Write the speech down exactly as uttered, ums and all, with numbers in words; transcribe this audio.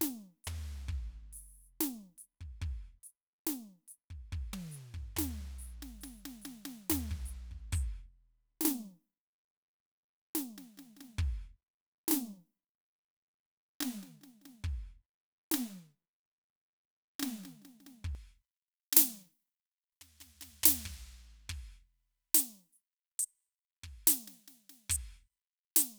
(no speech)